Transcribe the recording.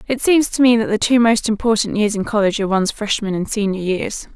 It seems to me that the two most important years in college are one's freshman and senior years.